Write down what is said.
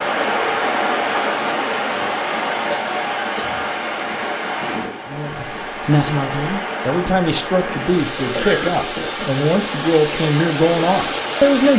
That's my turn. Every time they struck the beast, they'd kick up. And once the girl came near going off, there was no